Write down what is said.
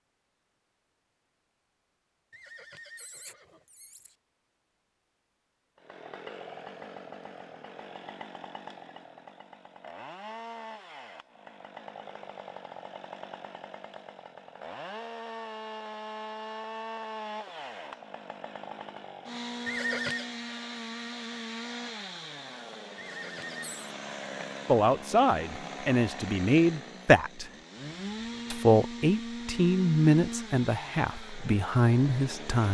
Outside and is to be made fat. Full 18 minutes and a half behind his time.